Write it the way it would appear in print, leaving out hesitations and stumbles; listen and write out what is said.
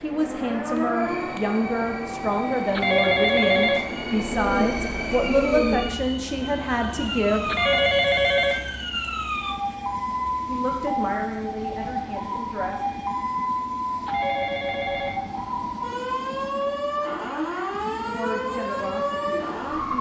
He was handsomer, younger, stronger than Lord Vivian. Besides, what little affection she had had to give. He looked admiringly at her handsome dress. Word generosity.